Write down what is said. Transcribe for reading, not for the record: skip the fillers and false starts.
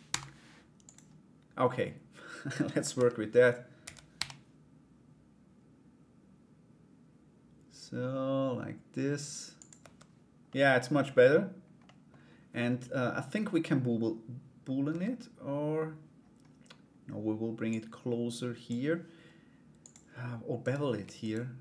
Okay, let's work with that. So like this. Yeah, it's much better. And I think we can boolean it, or no, we will bring it closer here, or bevel it here.